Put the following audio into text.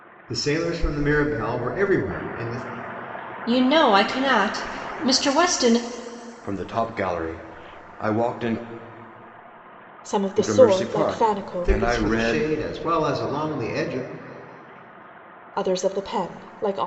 The sailors from the Mirabelle were everywhere in the... You know I cannot. Mr. Weston... From the top gallery, I walked in... Some of the sword like fanicle. And I read... Shade as well as along the edge of... Others of the pen, like